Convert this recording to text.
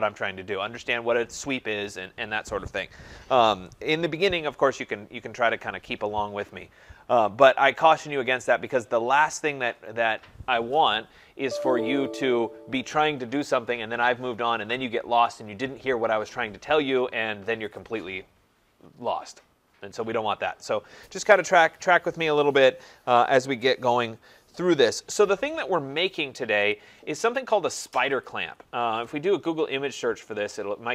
I'm trying to do, understand what a sweep is and that sort of thing. In the beginning, of course, you can try to kind of keep along with me. But I caution you against that, because the last thing that I want is for you to be trying to do something and then I've moved on and then you get lost and you didn't hear what I was trying to tell you and then you're completely lost. And so we don't want that. So just kind of track with me a little bit as we get going through this. So the thing that we're making today is something called a spider clamp. If we do a Google image search for this, it might